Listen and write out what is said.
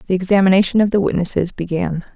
The examination of the witnesses began.